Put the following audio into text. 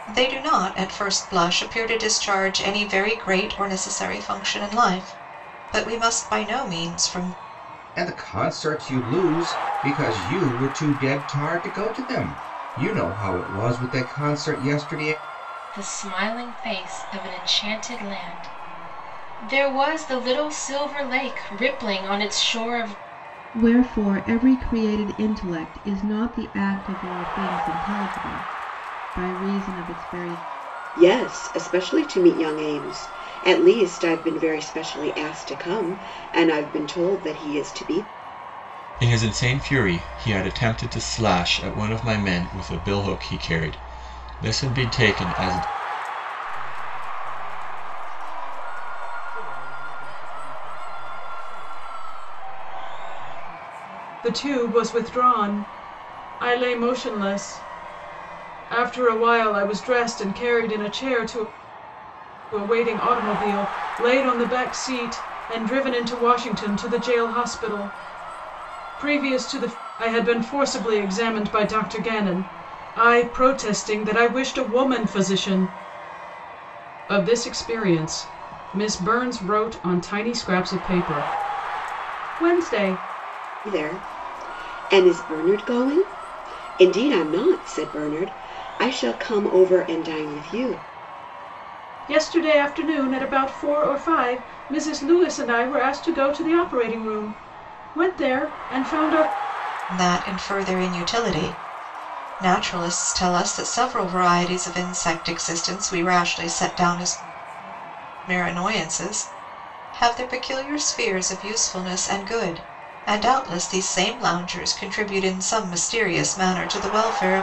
They do not, at first blush, appear to discharge any very great or necessary function in life, but we must by no means from... And the concerts you lose because you were too dead tired to go to them. You know how it was with that concert yesterday. The smiling face of an enchanted land. There was the little silver lake rippling on its shore of... Wherefore every created intellect is not the act of all things intelligible, by reason of its very... Yes, especially to meet young Ames. At least I've been very specially asked to come, and I've been told that he is to be... In his insane fury, he had attempted to slash at one of my men with a billhook he carried. This had been taken as... The tube was withdrawn. I lay motionless. After a while I was dressed and carried in a chair to a waiting automobile, laid on the back seat, and driven into Washington to the jail hospital. Previous to the I had been forcibly examined by Dr. Gannon, I protesting that I wished a woman physician. Of this experience, Miss Burns wrote on tiny scraps of paper. Wednesday. There. And is Bernard going? Indeed I'm not, said Bernard. I shall come over and dine with you. Yesterday afternoon at about 4 or 5, Mrs. Lewis and I were asked to go to the operating room. Went there and found out that in further inutility. Naturalists tell us that several varieties of insect existence we rashly set down as mere annoyances have their peculiar spheres of usefulness and good, and doubtless these same loungers contribute in some mysterious manner to the welfare of